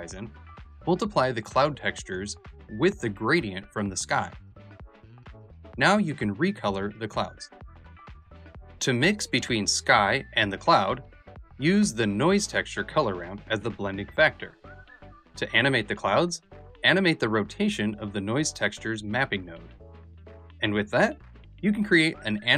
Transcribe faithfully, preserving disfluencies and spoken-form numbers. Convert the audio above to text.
horizon, multiply the cloud textures with the gradient from the sky. Now you can recolor the clouds. To mix between sky and the cloud, use the noise texture color ramp as the blending factor. To animate the clouds, animate the rotation of the noise texture's mapping node. And with that, you can create an